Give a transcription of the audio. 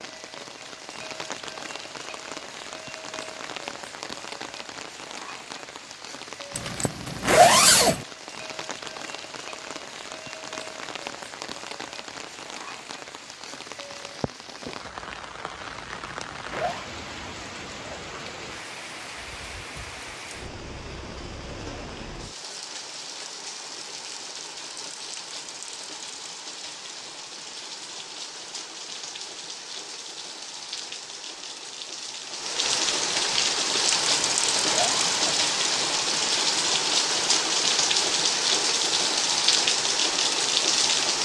(no speech)